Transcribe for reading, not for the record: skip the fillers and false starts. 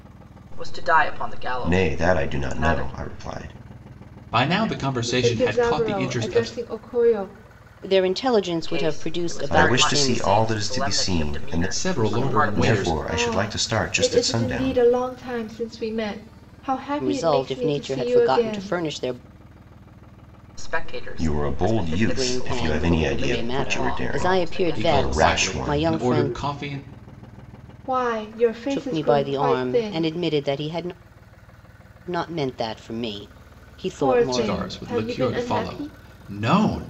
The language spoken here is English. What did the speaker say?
was to die upon the gallows. Nay, that I do not know, I replied. By now the conversation had caught the interest of... Their intelligence would have produced about... I wish to see all that is to be seen, and that several longer waiters... Therefore, I should like to start just at sundown. It is indeed a long time since we met. How happy resolved if nature had forgotten to furnish their... Spectators. You were a bold youth, if you have any idea of what you were daring. As I appeared vexed, my young friend coffee. Why, your face took me by the arm and admitted that he had not meant that for me. He thought more... Cigars with liqueur to follow. No,